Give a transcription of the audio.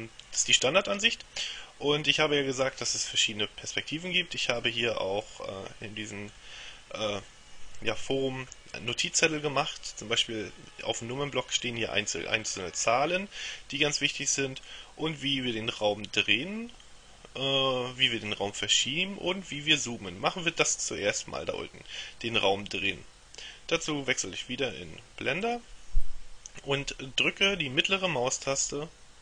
Das ist die Standardansicht. Und ich habe ja gesagt, dass es verschiedene Perspektiven gibt. Ich habe hier auch in diesem Forum Notizzettel gemacht. Zum Beispiel auf dem Nummernblock stehen hier einzelne Zahlen, die ganz wichtig sind. Und wie wir den Raum drehen, wie wir den Raum verschieben und wie wir zoomen. Machen wir das zuerst mal da unten, den Raum drehen. Dazu wechsle ich wieder in Blender und drücke die mittlere Maustaste